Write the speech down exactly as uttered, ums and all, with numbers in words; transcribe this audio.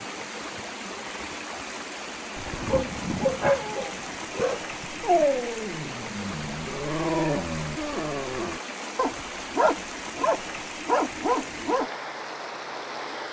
(no speech)